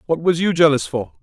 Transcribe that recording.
What was you jealous for?